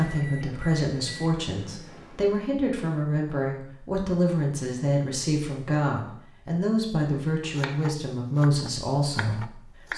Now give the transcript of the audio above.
nothing but their present misfortunes, they were hindered from remembering what deliverances they had received from God, and those by the virtue and wisdom of Moses also.